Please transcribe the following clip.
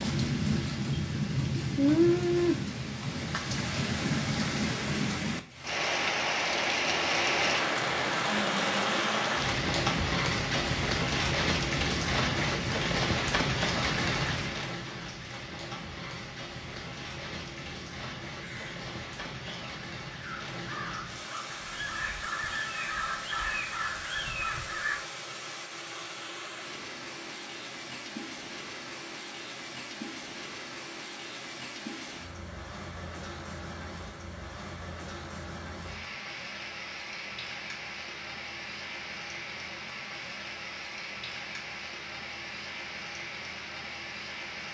(no speech)